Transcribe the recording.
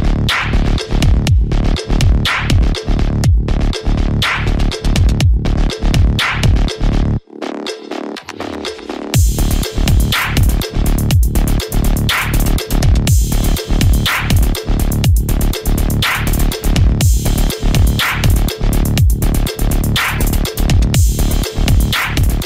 (no speech)